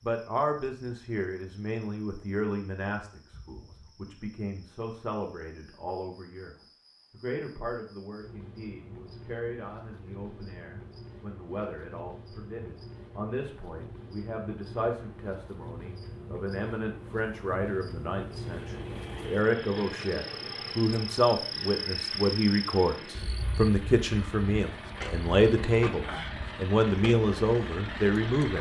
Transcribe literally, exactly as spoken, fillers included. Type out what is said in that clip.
But our business here is mainly with the early monastic schools, which became so celebrated all over Europe. The greater part of the work, indeed, was carried on in the open air when the weather at all permitted. On this point, we have the decisive testimony of an eminent French writer of the ninth century, Eric of Ochet, who himself witnessed what he records from the kitchen for meals, and lay the tables, and when the meal is over, they remove it.